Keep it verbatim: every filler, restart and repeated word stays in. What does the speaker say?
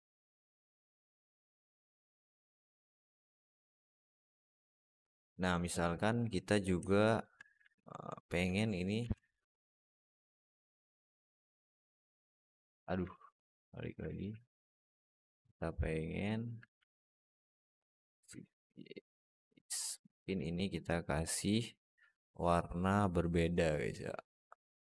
Nah, misalkan kita juga uh, pengen ini, aduh, balik lagi, kita pengen mungkin ini kita kasih warna berbeda guys ya.